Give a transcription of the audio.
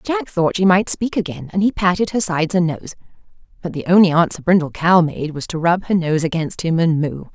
Jack thought she might speak again, and he patted her sides and nose. But the only answer Brindle Cow made was to rub her nose against him and moo.